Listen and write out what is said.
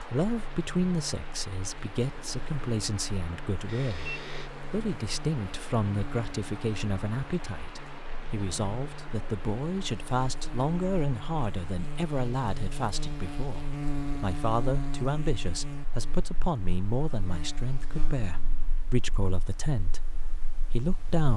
Love between the sexes begets a complacency and goodwill, very distinct from the gratification of an appetite. He resolved that the boy should fast longer and harder than ever a lad had fasted before. My father, too ambitious, has put upon me more than my strength could bear. Ridgecole of the tent. He looked down